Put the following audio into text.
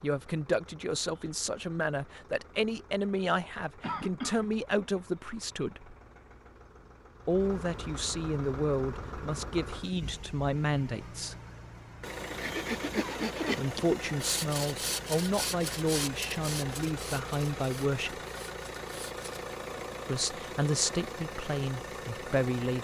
You have conducted yourself in such a manner that any enemy I have can turn me out of the priesthood. All that you see in the world must give heed to my mandates. When fortune smiles, I'll not thy glory shun and leave behind thy worship. And the stately plain and berry-laden